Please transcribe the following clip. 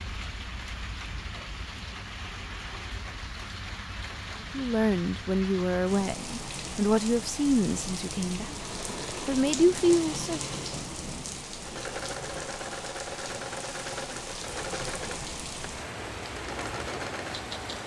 What you learned when you were away, and what you have seen since you came back, have made you feel certain.